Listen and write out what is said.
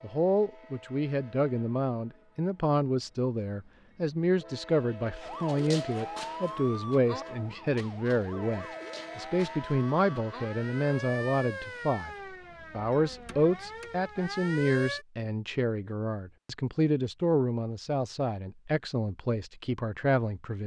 The hole which we had dug in the mound in the pond was still there, as Mears discovered by falling into it up to his waist and getting very wet. The space between my bulkhead and the men's I allotted to 5. Bowers, Oates, Atkinson, Mears, and Cherry Garrard. Has completed a storeroom on the south side, an excellent place to keep our traveling provisions.